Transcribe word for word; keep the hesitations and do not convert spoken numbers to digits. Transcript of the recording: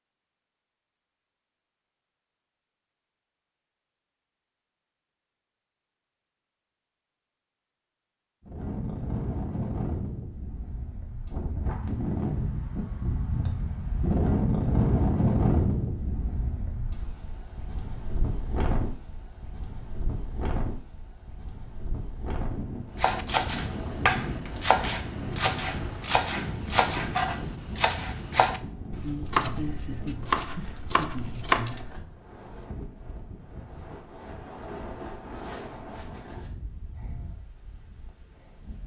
(no speech)